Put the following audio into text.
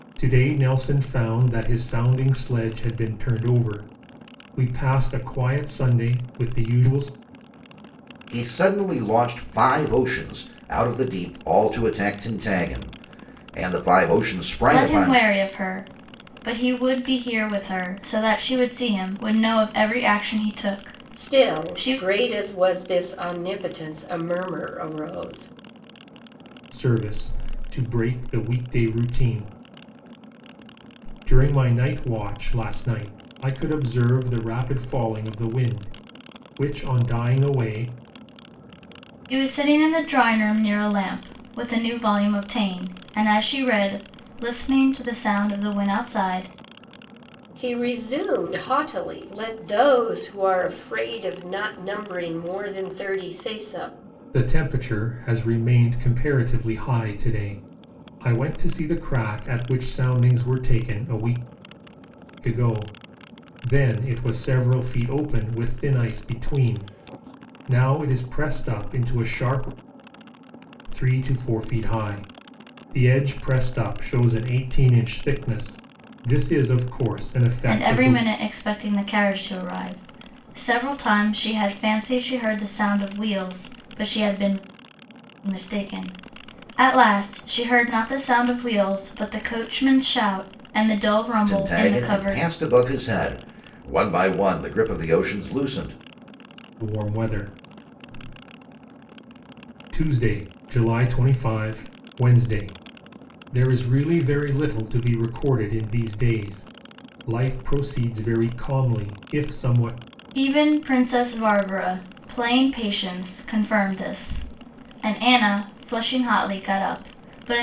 Today Nelson found that his sounding sledge had been turned over. We passed a quiet Sunday with the usual. He suddenly launched 5 oceans out of the deep, all to attack Tintaggon. And the 5 oceans sprang upon him. Let him wary of her, but he would be here with her, so that she would see him, would know of every action he took. Still, great as was this omnipotence, a murmur arose. Service to break the weekday routine. During my night watch last night, I could observe the rapid falling of the wind, which, on dying away... He was sitting in the drawing room near a lamp, with a new volume of Taine, and as she read, listening to the sound of the wind outside, he resumed haughtily, "Let those who are afraid of not numbering more than 30 say so." The temperature has remained comparatively high today. I went to see the crack at which soundings were taken a week ago. Then it was several feet open with thin ice between. Now it is pressed up into a sharp 3 to 4 feet high. The edge pressed up shows an 18-inch thickness. This is, of course, an effect. And every minute expecting the carriage to arrive. Several times she had fancied she heard the sound of wheels, but she had been mistaken. At last she heard not the sound of wheels, but the coachman's shout and the dull rumble in the cupboard. Passed above his head. One by one, the grip of the oceans loosened. Warm weather. Tuesday, July 25, Wednesday. There is really very little to be recorded in these days. Life proceeds very calmly, if somewhat. Even Princess Varvara, playing patience, confirmed this, and Anna, flushing hotly, got up.